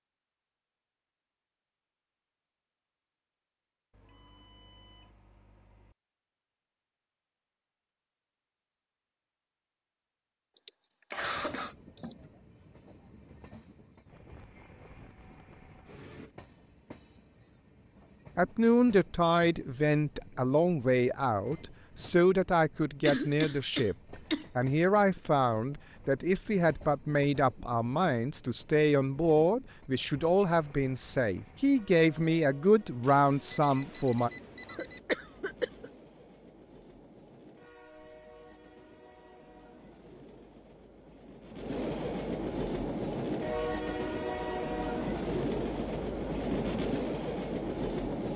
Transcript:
At noon the tide went a long way out, so that I could get near the ship, and here I found that if we had but made up our minds to stay on board, we should all have been safe. He gave me a good round sum for my